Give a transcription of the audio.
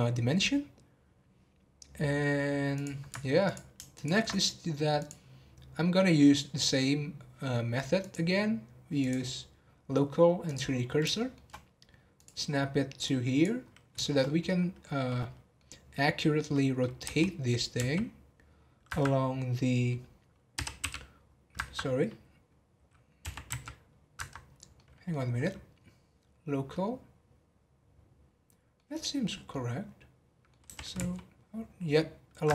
dimension. And yeah, the next is that I'm gonna use the same method again. We use local and 3D cursor, snap it to here so that we can accurately rotate this thing along the hang on a minute, local, that seems correct. So yep,